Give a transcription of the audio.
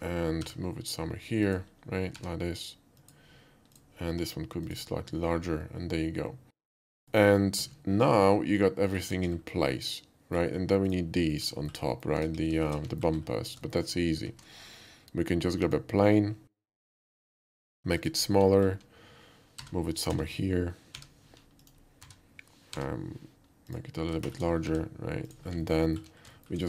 and move it somewhere here, right, like this. And this one could be slightly larger, and there you go. And now you got everything in place, right? And then we need these on top, right? The bumpers, but that's easy. We can just grab a plane, make it smaller, move it somewhere here, make it a little bit larger, right? And then we just